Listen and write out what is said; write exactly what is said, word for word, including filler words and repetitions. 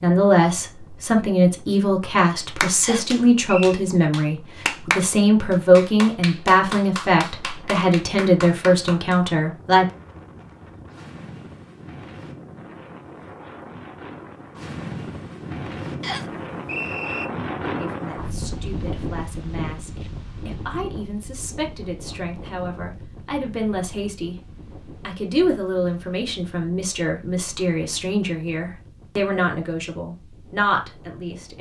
Nonetheless, something in its evil cast persistently troubled his memory with the same provoking and baffling effect that had attended their first encounter. That stupid, flaccid mask. If I'd even suspected its strength, however, I'd have been less hasty. I could do with a little information from Mister Mysterious Stranger here. They were not negotiable. Not, at least,